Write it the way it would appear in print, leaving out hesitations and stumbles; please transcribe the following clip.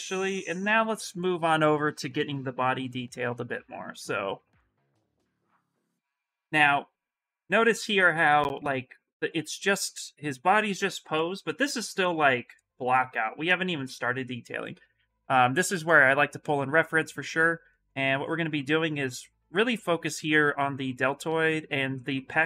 actually. And now let's move on over to getting the body detailed a bit more. So now notice here how like it's just his body's just posed, but this is still like block out. We haven't even started detailing. This is where I like to pull in reference for sure. And what we're going to be doing is really focus here on the deltoid and the pec